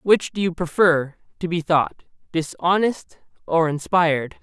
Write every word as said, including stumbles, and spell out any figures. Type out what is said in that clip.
Which do you prefer to be thought, dishonest or inspired?